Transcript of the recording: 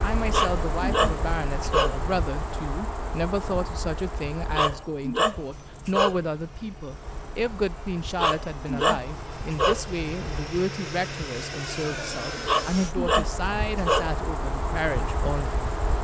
I myself, the wife of a baronet's elder brother, too, never thought of such a thing as going to court, nor with other people. If good Queen Charlotte had been alive, in this way the worthy rectoress consoled herself, and her daughter sighed and sat over the carriage all night.